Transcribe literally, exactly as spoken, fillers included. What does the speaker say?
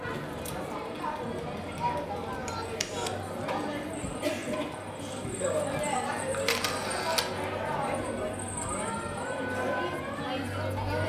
(no speech)